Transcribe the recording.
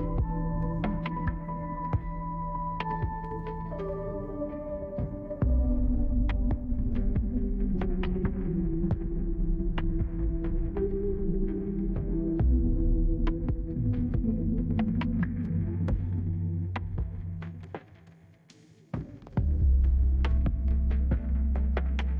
(no speech)